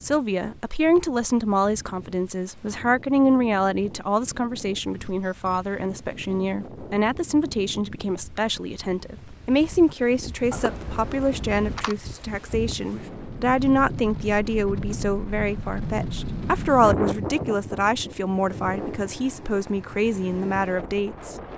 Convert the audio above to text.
Sylvia, appearing to listen to Molly's confidences, was hearkening in reality to all this conversation between her father and the specksioneer, and at this invitation she became especially attentive. It may seem curious to trace up the popular strand of truth to taxation, but I do not think the idea would be so very far-fetched. After all, it was ridiculous that I should feel mortified because he supposed me crazy in the matter of dates.